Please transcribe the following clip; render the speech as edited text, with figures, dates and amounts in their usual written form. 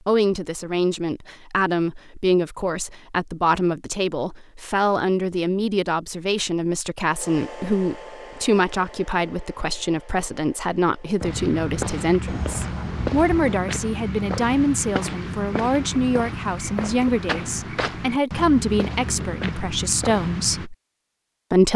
Owing to this arrangement, Adam, being of course at the bottom of the table, fell under the immediate observation of Mr. Casson, who, too much occupied with the question of precedence, had not hitherto noticed his entrance. Mortimer Darcy had been a diamond salesman for a large New York house in his younger days, and had come to be an expert in precious stones. Until